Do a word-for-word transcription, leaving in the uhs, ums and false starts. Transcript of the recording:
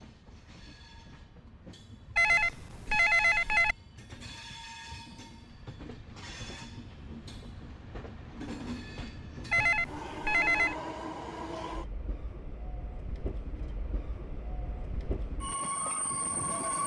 (no speech)